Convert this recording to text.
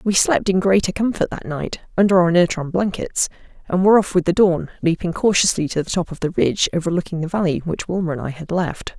We slept in greater comfort that night, under our inertron blankets, and were off with the dawn, leaping cautiously to the top of the ridge overlooking the valley which Wilma and I had left.